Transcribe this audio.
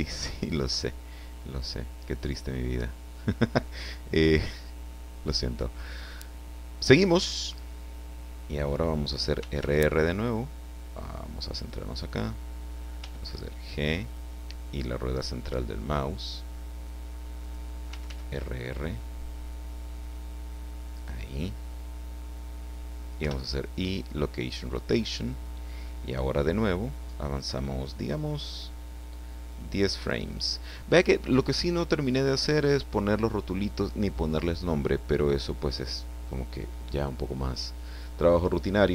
Sí, lo sé, qué triste mi vida. Lo siento. Seguimos. Y ahora vamos a hacer RR de nuevo. Vamos a centrarnos acá. Vamos a hacer G y la rueda central del mouse. RR. Ahí. Y vamos a hacer I, Location Rotation. Y ahora de nuevo avanzamos, digamos, 10 frames. Vea que lo que sí no terminé de hacer es poner los rotulitos ni ponerles nombre, pero eso pues es como que ya un poco más trabajo rutinario.